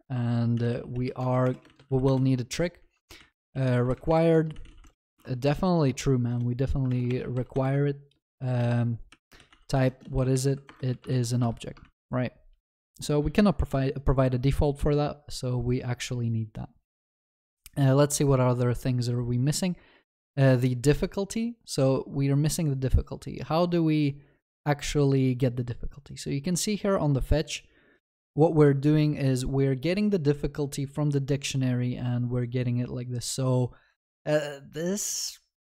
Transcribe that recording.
and we will need a trick. Required, definitely true, man. We definitely require it. Type, what is it? It is an object, right? So we cannot provide a default for that, so we actually need that. Let's see what other things are we missing. The difficulty, so we are missing the difficulty. How do we actually get the difficulty? So you can see here on the fetch, what we're doing is we're getting the difficulty from the dictionary and we're getting it like this. So this